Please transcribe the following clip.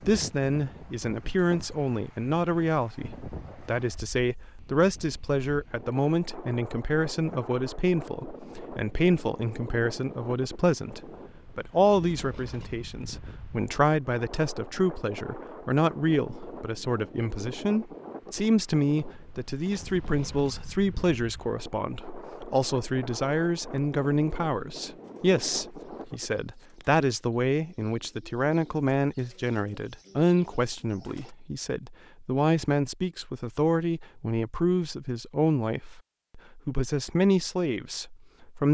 This then is an appearance only, and not a reality. That is to say, the rest is pleasure at the moment and in comparison of what is painful, and painful in comparison of what is pleasant. But all these representations, when tried by the test of true pleasure, are not real, but a sort of imposition. It seems to me that to these three principles 3 pleasures correspond, also 3 desires and governing powers. Yes, he said, that is the way in which the tyrannical man is generated. Unquestionably, he said, the wise man speaks with authority when he approves of his own wife, who possessed many slaves.